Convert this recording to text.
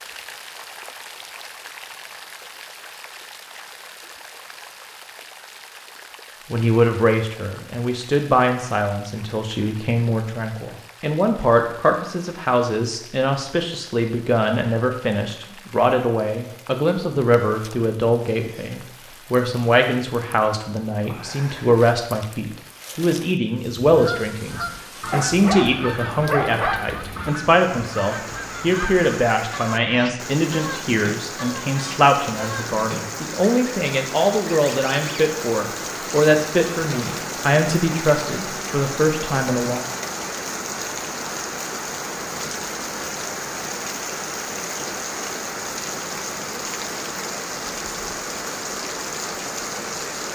when he would have raised her, and we stood by in silence until she became more tranquil. In one part, carcasses of houses, inauspiciously begun and never finished, rotted away. A glimpse of the river through a dull gateway, where some wagons were housed for the night, seemed to arrest my feet. He was eating as well as drinking, and seemed to eat with a hungry appetite. In spite of himself, he appeared abashed by my aunt's indigent tears, and came slouching out of the garden. The only thing in all the world that I am fit for, or that's fit for me, I am to be trusted for the first time in a while.